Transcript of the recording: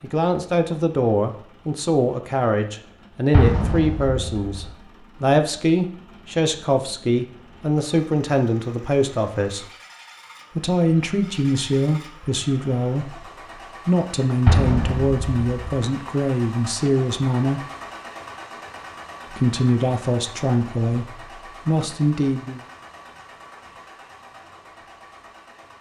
He glanced out of the door and saw a carriage, and in it 3 persons, Laevsky, Sheshkovsky, and the superintendent of the post office. "But I entreat you, monsieur," pursued Raoul, "not to maintain towards me your present grave and serious manner," continued Athos tranquilly. "Must indeed be